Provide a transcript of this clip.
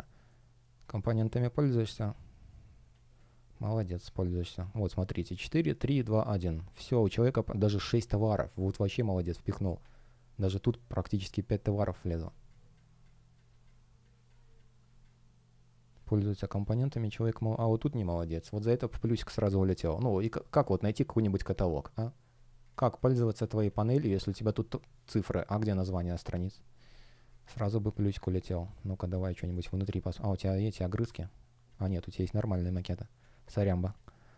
Компонентами пользуешься? Молодец, пользуешься. Вот, смотрите, 4, 3, 2, 1. Все, у человека даже 6 товаров. Вот вообще молодец, впихнул. Даже тут практически 5 товаров влезло. Пользуется компонентами человек, а вот тут не молодец. Вот за это в плюсик сразу улетел. Ну и как вот найти какой-нибудь каталог, а? Как пользоваться твоей панелью, если у тебя тут цифры, а где название страниц? Сразу бы плюсик улетел. Ну-ка, давай что-нибудь внутри посмотрим. А, у тебя эти огрызки? А нет, у тебя есть нормальные макеты. Сорямба.